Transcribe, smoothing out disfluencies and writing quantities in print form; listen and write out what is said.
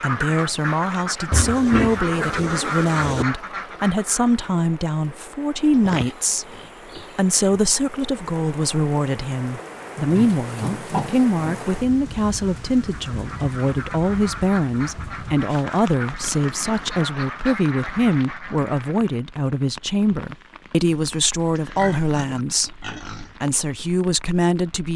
And there Sir Marhaus did so nobly that he was renowned, and had sometime down 40 knights. And so the circlet of gold was rewarded him. The meanwhile, King Mark within the castle of Tintagel avoided all his barons, and all other, save such as were privy with him, were avoided out of his chamber. Lady was restored of all her lands, and Sir Hugh was commanded to be